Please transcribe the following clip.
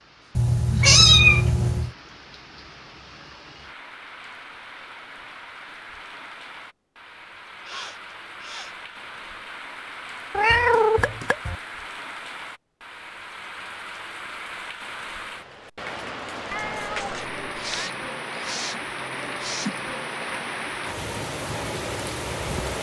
(no speech)